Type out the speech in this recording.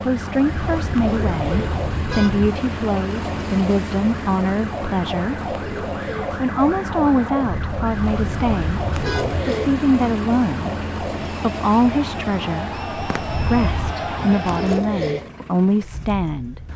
Where strength first made a way, then beauty flowed, then wisdom, honor, pleasure. When almost all was out, Art made a stay, perceiving that alone of all his treasure Rest in the bottom lay. Only stand